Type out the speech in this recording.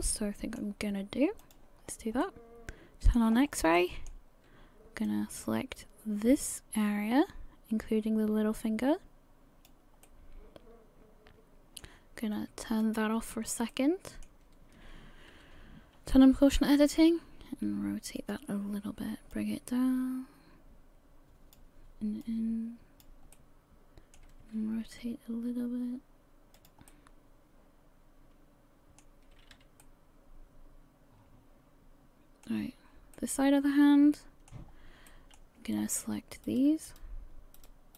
So I think I'm gonna do, let's do that. Turn on X-ray. Gonna select this area, including the little finger. Gonna turn that off for a second. Turn on proportion editing and rotate that a little bit. Bring it down and in, and rotate a little bit. Alright, this side of the hand, I'm gonna select these